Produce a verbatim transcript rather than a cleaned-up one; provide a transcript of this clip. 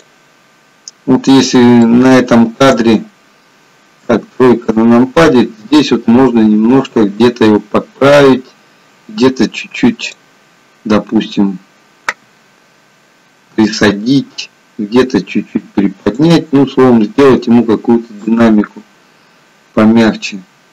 Вот если на этом кадре как тройка на нампаде, здесь вот можно немножко где-то его подправить, где-то чуть-чуть, допустим, присадить, где-то чуть-чуть приподнять, ну, словом, сделать ему какую-то динамику помягче.